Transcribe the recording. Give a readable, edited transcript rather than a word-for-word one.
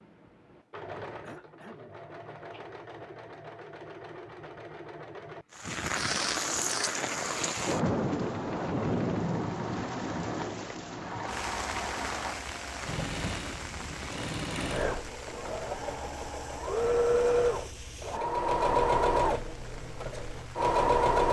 (no speech)